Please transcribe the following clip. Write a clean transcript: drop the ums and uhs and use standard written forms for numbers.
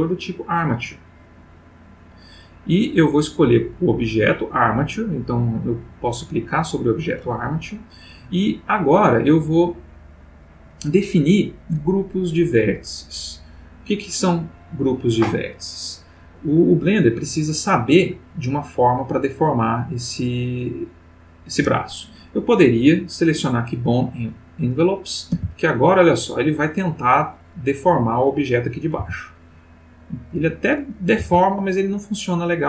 do tipo Armature. E eu vou escolher o objeto Armature, então eu posso clicar sobre o objeto Armature. E agora eu vou definir grupos de vértices. O que são grupos de vértices? O Blender precisa saber de uma forma para deformar esse braço. Eu poderia selecionar aqui Bone Envelopes, que agora, olha só, ele vai tentar deformar o objeto aqui de baixo. Ele até deforma, mas ele não funciona legal.